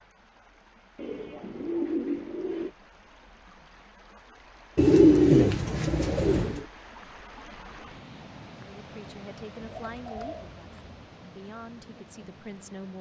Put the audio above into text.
The creature had taken a flying leap of us, and beyond he could see the prince no more.